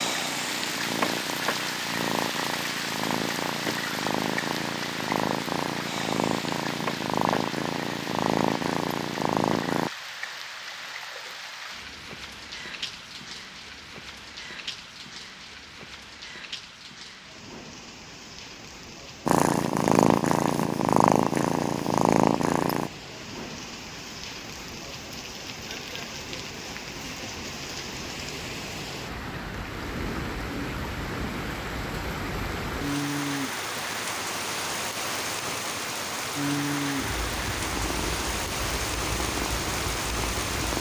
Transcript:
(no speech)